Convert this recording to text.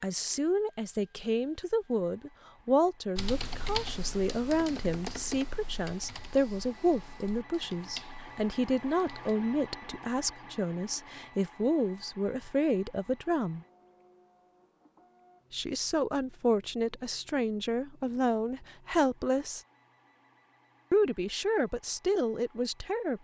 As soon as they came to the wood, Walter looked cautiously around him to see perchance there was a wolf in the bushes, and he did not omit to ask Jonas if wolves were afraid of a drum. "She's so unfortunate, a stranger, alone, helpless." True, to be sure, but still it was terrible.